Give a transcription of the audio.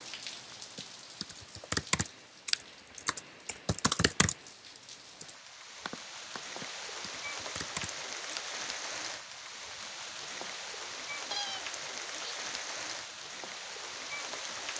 (no speech)